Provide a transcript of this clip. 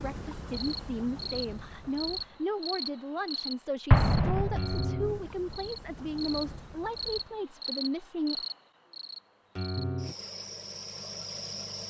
Breakfast didn't seem the same. No more did lunch, and so she strolled to Wickham Place as being the most likely place for the missing